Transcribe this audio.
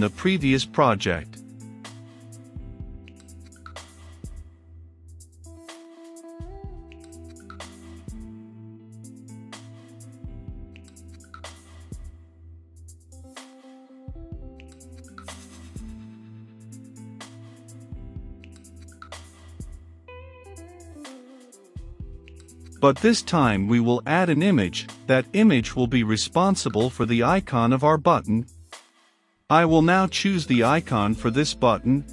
the previous project. But this time we will add an image. That image will be responsible for the icon of our button. I will now choose the icon for this button,